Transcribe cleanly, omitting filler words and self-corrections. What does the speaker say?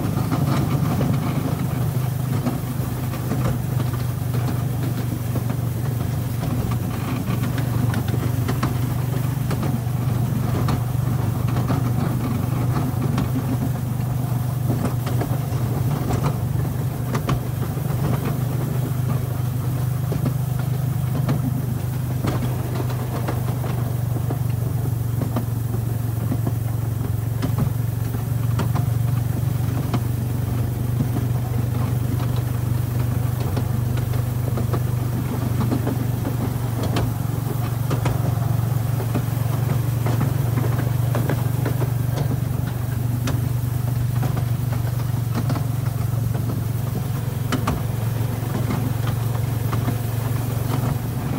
(no speech)